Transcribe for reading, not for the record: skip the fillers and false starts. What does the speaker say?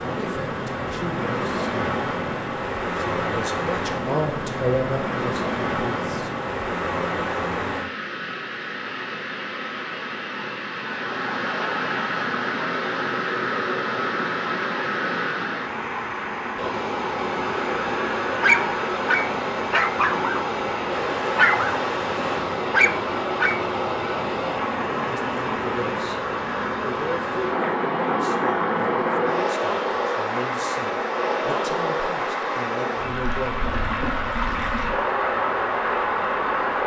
It's much marked, however, as east.